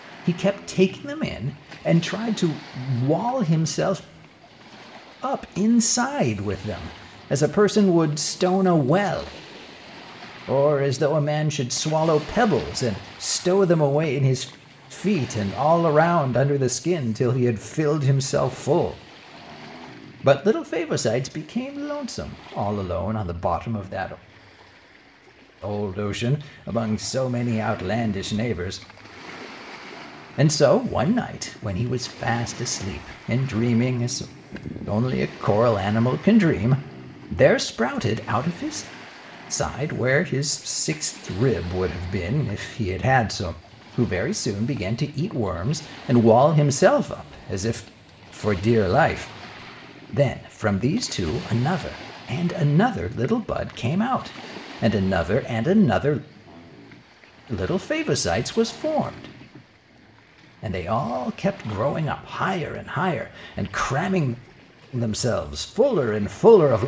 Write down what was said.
He kept taking them in and tried to wall himself up inside with them, as a person would stone a well, or as though a man should swallow pebbles and stow them away in his feet and all around under the skin till he had filled himself full. But little Favosites became lonesome all alone on the bottom of that old ocean among so many outlandish neighbors. And so one night, when he was fast asleep and dreaming as only a coral animal can dream, there sprouted out of his side, where his 6th rib would have been if he had had so, who very soon began to eat worms and wall himself up as if for dear life. Then from these two another and another little bud came out, and another little Favosites was formed. And they all kept growing up higher and higher, and cramming themselves fuller and fuller of